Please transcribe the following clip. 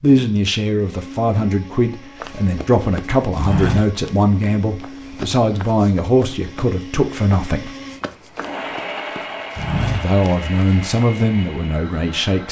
losing your share of the 500 quid and then dropping a couple of hundred notes at one gamble, besides buying a horse you could have took for nothing. Though I've known some of them that were no grey shakes